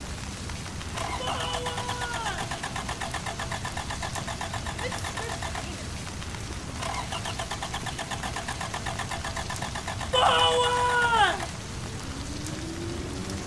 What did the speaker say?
(no speech)